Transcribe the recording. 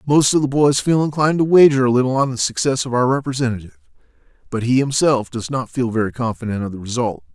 Most of the boys feel inclined to wager a little on the success of our representative, but he himself does not feel very confident of the result.